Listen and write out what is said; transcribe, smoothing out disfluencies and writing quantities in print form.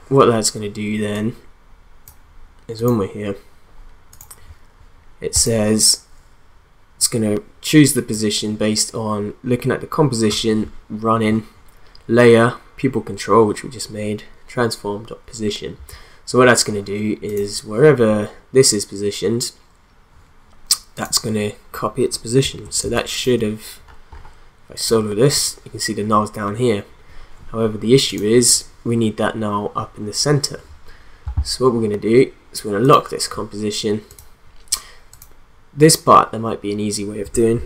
what that's going to do then is when we're here, it says it's going to choose the position based on looking at the composition, running, layer, pupil control, which we just made, transform.position. So what that's going to do is wherever this is positioned, that's going to copy its position. So that should have, if I solo this, you can see the null's down here. However, the issue is we need that null up in the center. So what we're going to do is we're going to lock this composition. This part, there might be an easy way of doing.